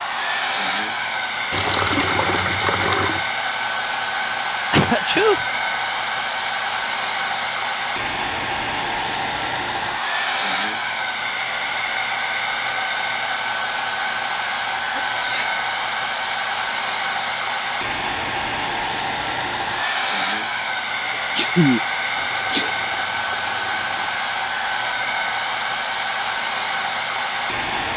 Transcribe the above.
True. True.